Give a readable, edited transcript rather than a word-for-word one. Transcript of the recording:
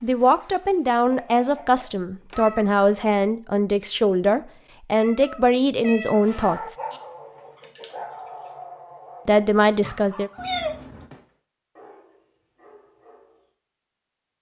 They walked up and down as of custom, Torpenhow's hand on Dick's shoulder, and Dick buried in his own thoughts that they might discuss their